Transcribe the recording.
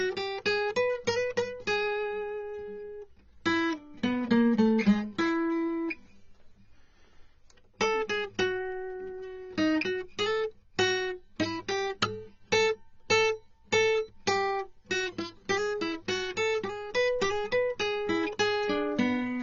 (no speech)